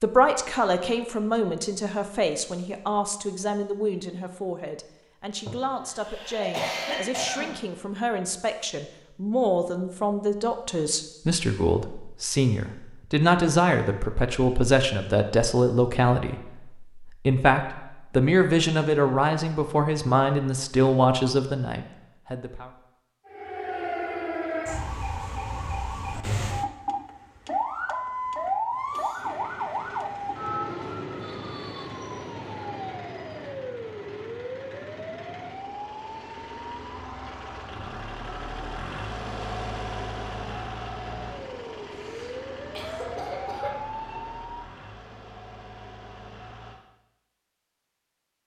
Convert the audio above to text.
The bright colour came for a moment into her face when he asked to examine the wound in her forehead, and she glanced up at Jane, as if shrinking from her inspection more than from the doctor's. Mr. Gould, Sr., did not desire the perpetual possession of that desolate locality. In fact, the mere vision of it arising before his mind in the still watches of the night had the power.